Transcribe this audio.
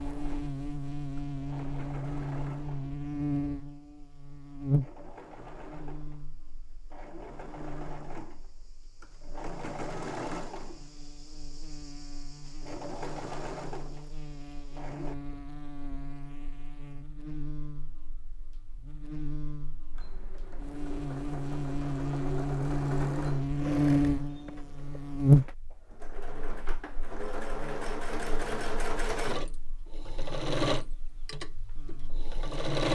(no speech)